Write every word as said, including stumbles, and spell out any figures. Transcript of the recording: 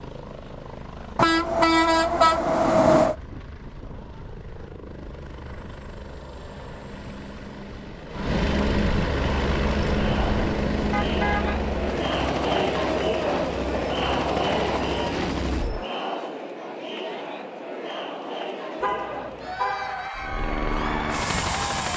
(no speech)